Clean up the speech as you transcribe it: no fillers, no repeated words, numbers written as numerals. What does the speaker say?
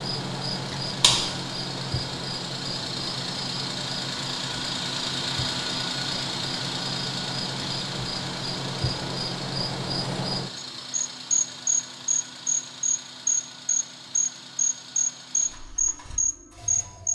(no speech)